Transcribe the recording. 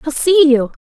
I'll see you.